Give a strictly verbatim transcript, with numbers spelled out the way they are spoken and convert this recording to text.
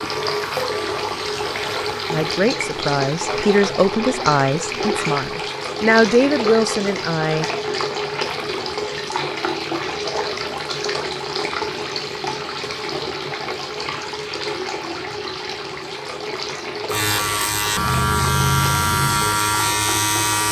To my great surprise, Peters opened his eyes and smiled. Now David Wilson and I...